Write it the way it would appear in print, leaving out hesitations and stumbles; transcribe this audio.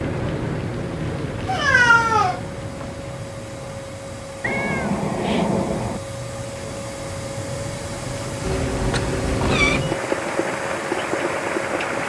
(no speech)